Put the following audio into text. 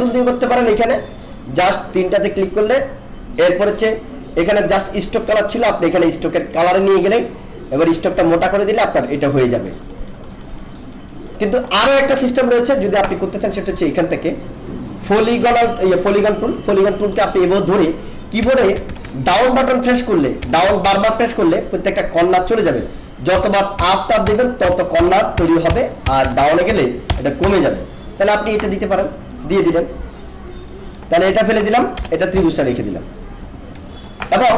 দিয়ে করতে পারেন। এখানে জাস্ট তিনটাতে ক্লিক করলে এরপর হচ্ছে এখানে জাস্ট স্টক কালার ছিল, আপনি এখানে স্টকের কালারে নিয়ে গেলেন, এবার স্টকটা মোটা করে দিলে আপনার এটা হয়ে যাবে। কিন্তু আরো একটা সিস্টেম রয়েছে যদি আপনি করতে চান, সেটা হচ্ছে এখান থেকে পলিগন টুলকে আপনি এভাবে ধরে কিবোর্ডে ডাউন বাটন প্রেস করলে, ডাউন বারবার প্রেস করলে প্রত্যেকটা কর্নার চলে যাবে। যতবার আপ টাপ দেবেন তত কর্নার তৈরি হবে, আর ডাউনে গেলে এটা কমে যাবে। তাহলে আপনি এটা দিতে পারেন, দিয়ে দিলেন, তাহলে এটা ফেলে দিলাম, এটা ত্রিভুজটা রেখে দিলাম। এবং